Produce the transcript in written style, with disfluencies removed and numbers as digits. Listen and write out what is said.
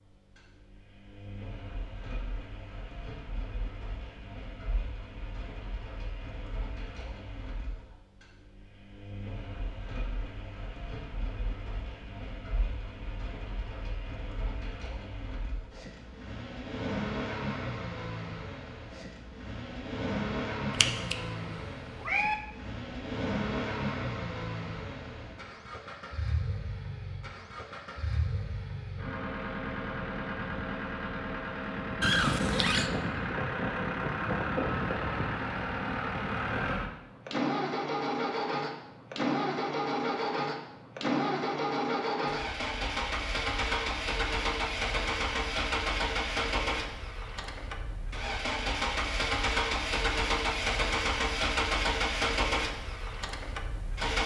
(no speech)